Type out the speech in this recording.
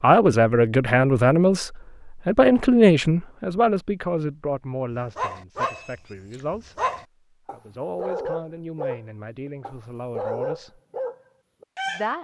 I was ever a good hand with animals, and by inclination, as well as because it brought more lasting and satisfactory results, I was always kind and humane in my dealings with the lower orders. That